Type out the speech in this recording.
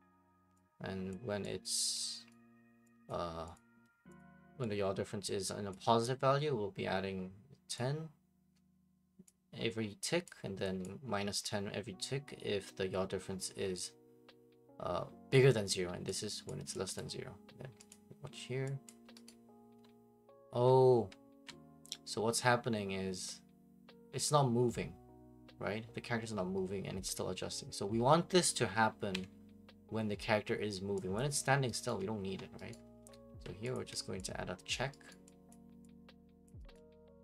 and when it's when the yaw difference is in a positive value, we'll be adding 10 every tick, and then minus 10 every tick if the yaw difference is bigger than 0, and this is when it's less than 0. Then watch here. Oh, so what's happening is it's not moving, right? The character's not moving and it's still adjusting. So we want this to happen when the character is moving. When it's standing still, we don't need it, right? So here we're just going to add a check.